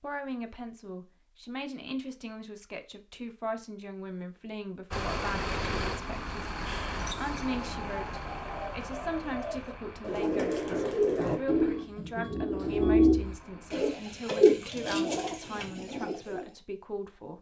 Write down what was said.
Borrowing a pencil, she made an interesting little sketch of 2 frightened young women fleeing before a van of 2 inspectors. Underneath she wrote, "It is sometimes difficult to lay ghosts. Real packing dragged along in most instances until within 2 hours of the time when the trunks were to be called for.